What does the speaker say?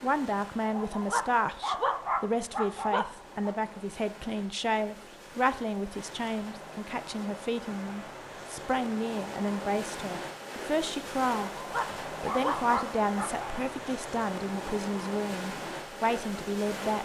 One dark man with a moustache, the rest of his face and the back of his head clean shaved, rattling with his chains and catching her feet in them, sprang near and embraced her. At first she cried, but then quieted down and sat perfectly stunned in the prisoner's room, waiting to be led back.